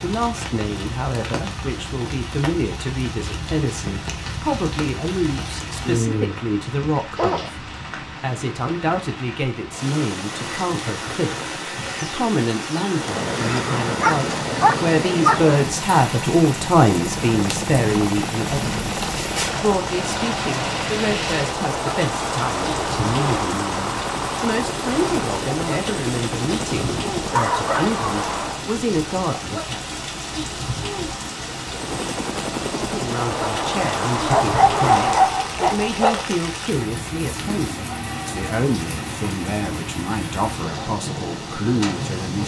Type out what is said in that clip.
The last name, however, which will be familiar to readers of Edison, probably alludes specifically to the rock art, as it undoubtedly gave its name to Culver Cliff, a prominent landmark in the Isle of Wight, where these birds have at all times been sparingly in evidence. Broadly speaking, the redbreast has the best talent to moving. The most friendly robin I ever remember meeting, out of England, was in a garden patch. Around my chair and heavy quiet, it made me feel curiously at home. The only thing there which might offer a possible clue to the mystery